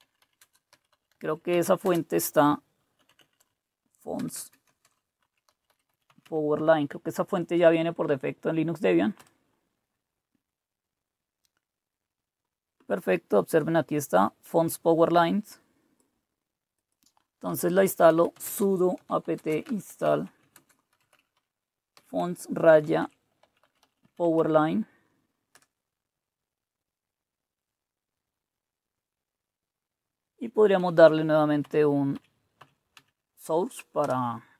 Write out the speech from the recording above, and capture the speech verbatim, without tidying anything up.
Creo que esa fuente está Fonts Powerline. Creo que esa fuente ya viene por defecto en Linux Debian. Perfecto, observen, aquí está Fonts Powerline. Entonces la instalo sudo apt install fonts raya Powerline. Y podríamos darle nuevamente un source para